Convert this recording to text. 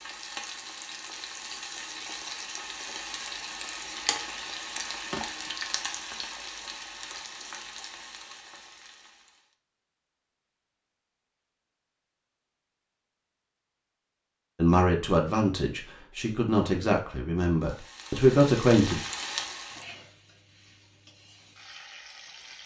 And married to advantage, she could not exactly remember. But we got acquainted.